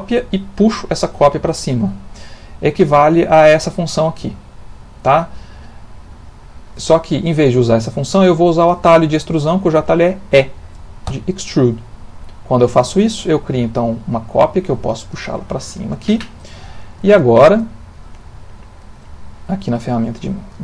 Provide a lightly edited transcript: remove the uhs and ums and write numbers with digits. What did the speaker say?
e puxo essa cópia para cima. Equivale a essa função aqui, tá? Só que em vez de usar essa função, eu vou usar o atalho de extrusão, cujo atalho é E, de extrude. Quando eu faço isso, eu crio então uma cópia que eu posso puxá-la para cima aqui. E agora, aqui na ferramenta de